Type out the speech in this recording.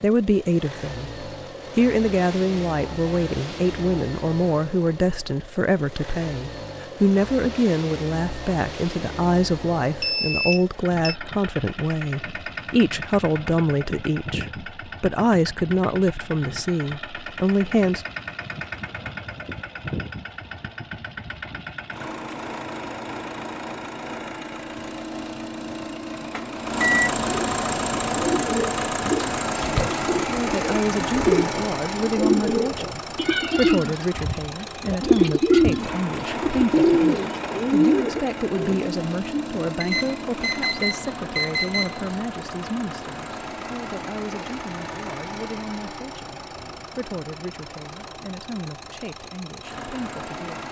There would be 8 of them. Here in the gathering light were waiting 8 women or more who were destined forever to pay, who never again would laugh back into the eyes of life in the old glad, confident way. Each huddled dumbly to each. But eyes could not lift from the sea, only hands. I was a juvenile at large living on my fortune, retorted Richard Hare, in a tone of chafed anguish, painful to hear. Did you expect it would be as a merchant or a banker, or perhaps as secretary to one of Her Majesty's ministers? Oh, but I was a gentleman at large living on my fortune, retorted Richard Hare, in a tone of chafed anguish, painful to hear.